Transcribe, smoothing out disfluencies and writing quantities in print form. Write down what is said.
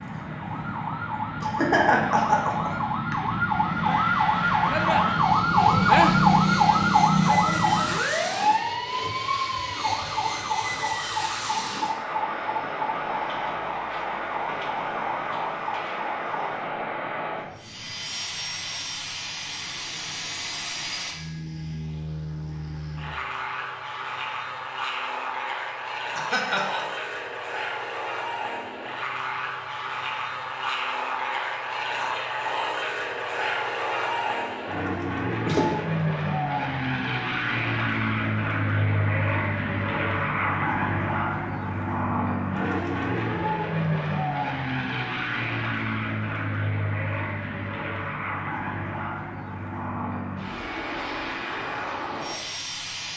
Bener nggak? Hah? Ayo balikin lagi.